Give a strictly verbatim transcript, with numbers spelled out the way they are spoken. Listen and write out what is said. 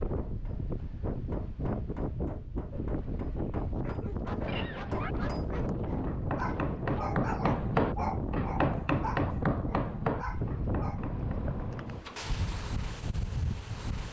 (no speech)